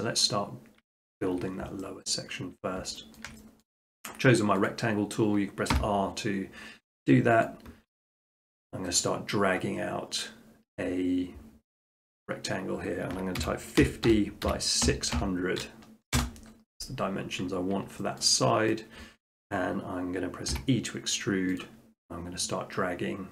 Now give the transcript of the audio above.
So let's start building that lower section first. I've chosen my rectangle tool. You can press R to do that. I'm going to start dragging out a rectangle here, and I'm going to type 50 by 600. That's the dimensions I want for that side. And I'm going to press E to extrude. I'm going to start dragging